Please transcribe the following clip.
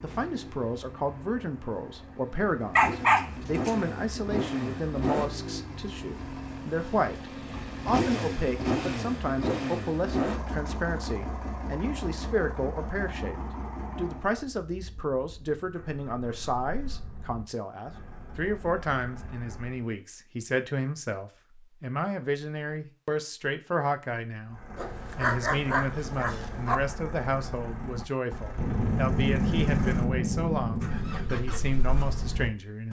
The finest pearls are called virgin pearls, or paragons. They form in isolation within the mollusk's tissue. They're white, often opaque, but sometimes of opalescent transparency, and usually spherical or pear-shaped. Do the prices of these pearls differ depending on their size? Conseil asked. 3 or 4 times in as many weeks, he said to himself. Am I a visionary? Of course, straight for Hawkeye now. And his meeting with his mother and the rest of the household was joyful, albeit he had been away so long that he seemed almost a stranger in